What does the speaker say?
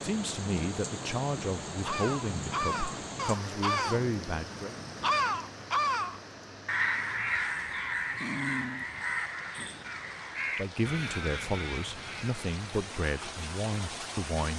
It seems to me that the charge of withholding the cup comes with very bad grace. By giving to their followers nothing but bread and wine. The wine